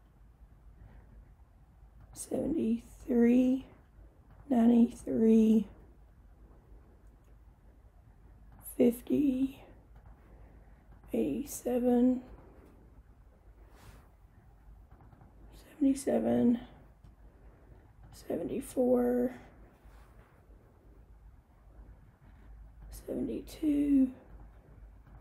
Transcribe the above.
73, 93, 50, 87, 77, 74, 72,